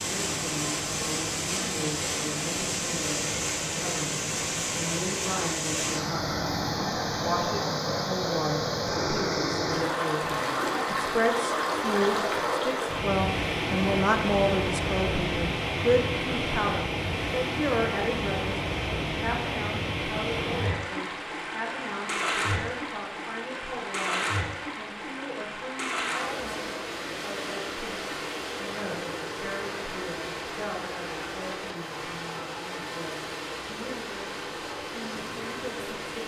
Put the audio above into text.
Wash it with cold water. It spreads smooth, sticks well, and will not mold or discolor paper. Good food powder. For pure added brothers, half an ounce of powdered oil, half an ounce of prepared top finely pulverized, and 2 or 3 small ounces of red paint. Very pure. Gel as a cold.